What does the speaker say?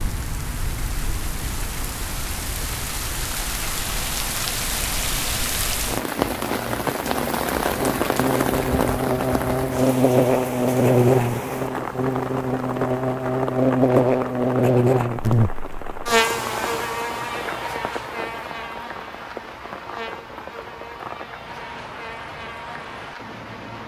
(no speech)